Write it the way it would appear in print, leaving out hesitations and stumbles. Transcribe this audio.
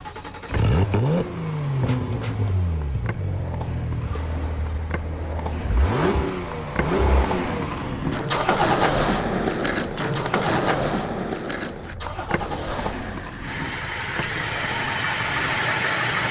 (no speech)